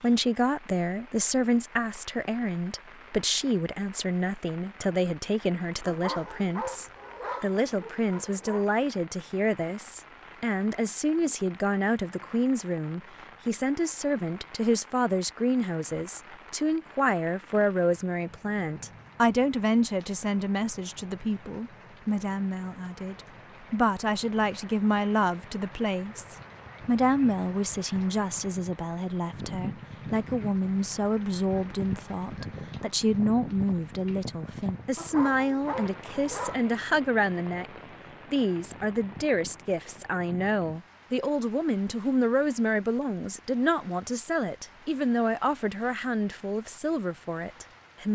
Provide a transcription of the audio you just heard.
When she got there, the servants asked her errand, but she would answer nothing till they had taken her to the little prince. The little prince was delighted to hear this, and as soon as he had gone out of the queen's room, he sent a servant to his father's greenhouses to inquire for a rosemary plant. "I don't venture to send a message to the people," Madame Mel added, "but I should like to give my love to the place." Madame Mel was sitting just as Isabelle had left her, like a woman so absorbed in thought that she had not moved a little finger. A smile and a kiss and a hug around the neck, these are the dearest gifts I know. The old woman to whom the rosemary belongs did not want to sell it, even though I offered her a handful of silver for it.